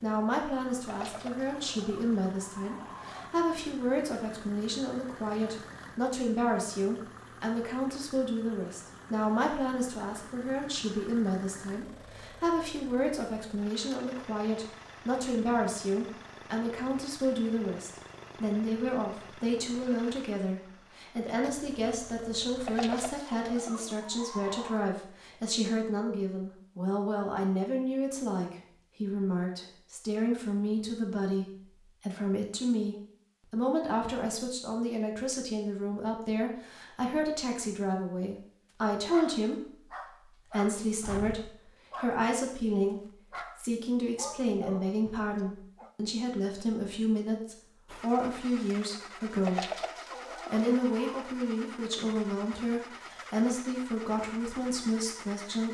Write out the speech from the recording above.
Now my plan is to ask for her, she'll be in by this time, have a few words of explanation on the quiet, not to embarrass you, and the Countess will do the rest. Now my plan is to ask for her, she'll be in by this time, have a few words of explanation on the quiet, not to embarrass you, and the Countess will do the rest. Then they were off, they two alone together, and Annesley guessed that the chauffeur must have had his instructions where to drive, as she heard none given. "Well, well, I never knew its like," he remarked, staring from me to the body, and from it to me. A moment after I switched on the electricity in the room up there, I heard a taxi drive away. "I told him," Annesley stammered, her eyes appealing, seeking to explain and begging pardon, and she had left him a few minutes or a few years ago. And in a wave of relief which overwhelmed her, Annesley forgot Ruthven Smith's question